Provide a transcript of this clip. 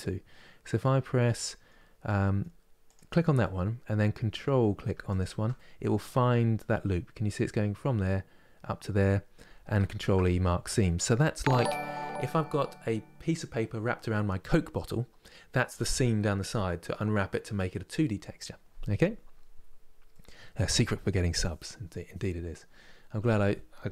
to. So if I press click on that one and then control click on this one, it will find that loop. Can you see it's going from there up to there, and control E mark seam. So that's like if I've got a piece of paper wrapped around my Coke bottle, that's the seam down the side to unwrap it to make it a 2D texture. Okay? A secret for getting subs, indeed it is. I'm glad I